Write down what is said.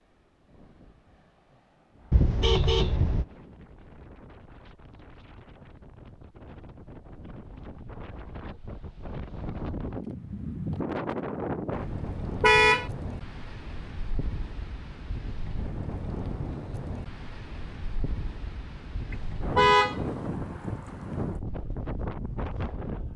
(no speech)